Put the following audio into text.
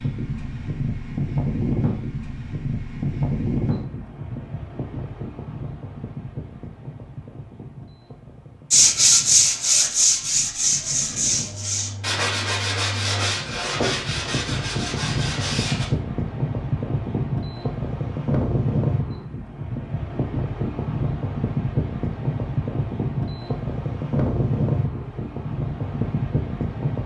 (no speech)